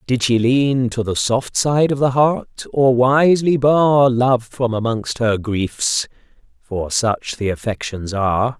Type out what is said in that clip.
Did she lean to the soft side of the heart, or wisely bar love from amongst her griefs? For such the affections are.